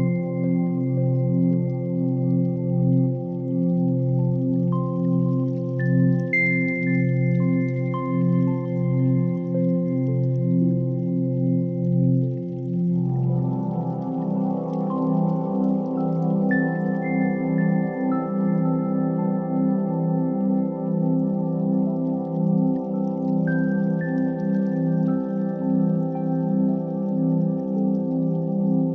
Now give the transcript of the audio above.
(no speech)